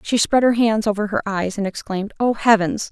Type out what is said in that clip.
She spread her hands over her eyes and exclaimed, "Oh, heavens!